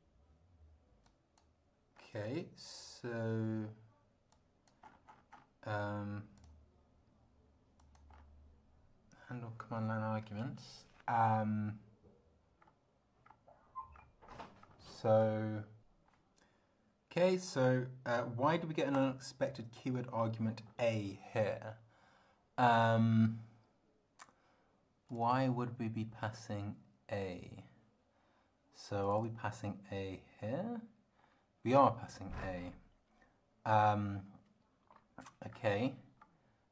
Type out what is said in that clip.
Okay, so handle command line arguments. Why do we get an unexpected keyword argument A here? Why would we be passing A? So are we passing A here? We are passing A. Okay.